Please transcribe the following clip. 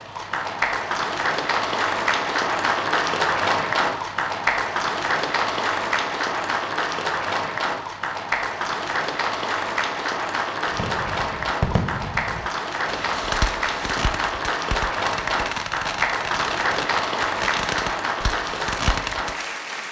(no speech)